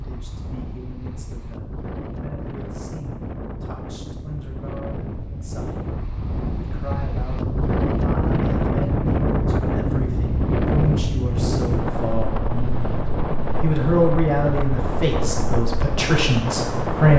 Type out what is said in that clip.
which to be in the midst of them, when we'll sing, touched undergarb and suffering, we'll cry aloud, "Why lend me to everything from which you are so far removed?" He would hurl reality in the face of those patricians, France